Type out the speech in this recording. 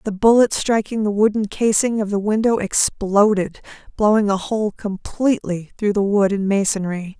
The bullet striking the wooden casing of the window exploded, blowing a hole completely through the wood and masonry.